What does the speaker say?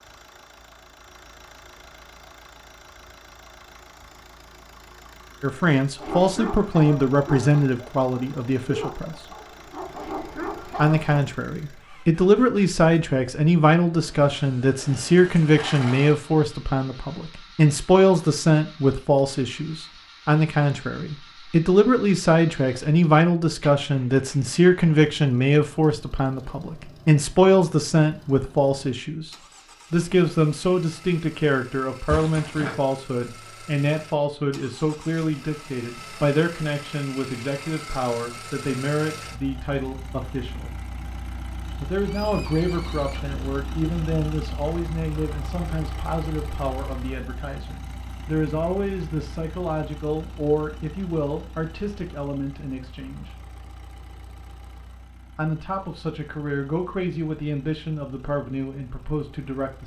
Air France falsely proclaimed the representative quality of the official press. On the contrary, it deliberately sidetracks any vital discussion that sincere conviction may have forced upon the public, and spoils dissent with false issues. On the contrary, it deliberately sidetracks any vital discussion that sincere conviction may have forced upon the public, and spoils dissent with false issues. This gives them so distinct a character of parliamentary falsehood, and that falsehood is so clearly dictated by their connection with executive power that they merit the title official. But there is now a graver corruption at work even than this always negative and sometimes positive power of the advertiser. There is always this psychological, or if you will, artistic element in exchange. On the top of such a career, go crazy with the ambition of the parvenu and propose to direct the